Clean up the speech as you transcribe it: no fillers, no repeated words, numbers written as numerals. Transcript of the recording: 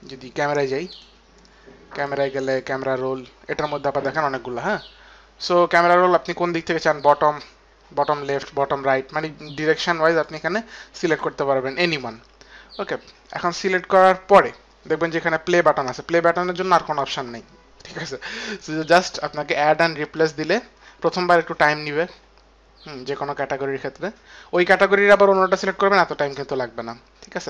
যদি ক্যামেরায় যাই, ক্যামেরায় গেলে ক্যামেরা রোল, এটার মধ্যে আবার দেখেন অনেকগুলো। হ্যাঁ, সো ক্যামেরা রোল আপনি কোন দিক থেকে চান, বটম লেফট, বটম রাইট, মানে ডিরেকশন ওয়াইজ আপনি এখানে সিলেক্ট করতে পারবেন এনিওয়ান। ওকে, এখন সিলেক্ট করার পরে দেখবেন যে এখানে প্লে বাটন আছে। প্লে বাটনের জন্য আর কোনো অপশান নেই, ঠিক আছে। জাস্ট আপনাকে অ্যাড অ্যান্ড রিপ্লেস দিলে প্রথমবার একটু টাইম নিবে, যে কোনো ক্যাটাগরির ক্ষেত্রে। ওই ক্যাটাগরির আবার অন্যটা সিলেক্ট করবেন, এত টাইম কিন্তু লাগবে না, ঠিক আছে।